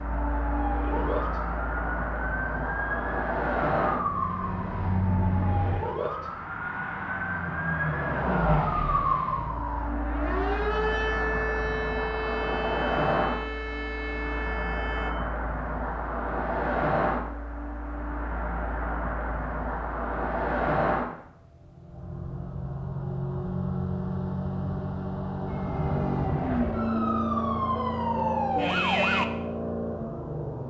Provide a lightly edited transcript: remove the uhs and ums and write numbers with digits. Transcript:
Little left. More left.